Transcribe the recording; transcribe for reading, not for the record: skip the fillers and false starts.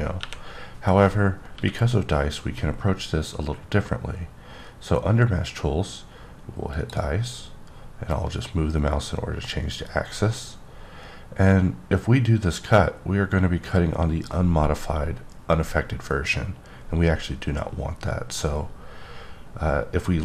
However, because of dice, we can approach this a little differently. So under Mesh Tools, we'll hit dice, and I'll just move the mouse in order to change the axis. And if we do this cut, we are going to be cutting on the unmodified, unaffected version, and we actually do not want that. So if we